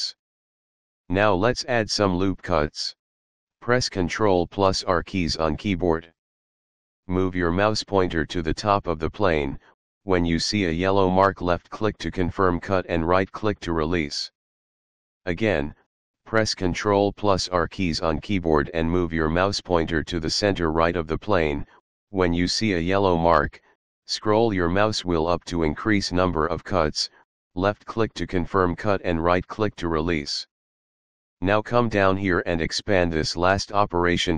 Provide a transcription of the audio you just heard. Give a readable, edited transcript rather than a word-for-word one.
Now let's add some loop cuts. Press Ctrl+R keys on keyboard. Move your mouse pointer to the top of the plane. When you see a yellow mark, left-click to confirm cut and right-click to release. Again, press Ctrl+R keys on keyboard and move your mouse pointer to the center right of the plane. When you see a yellow mark, scroll your mouse wheel up to increase number of cuts, left-click to confirm cut and right-click to release. Now come down here and expand this last operation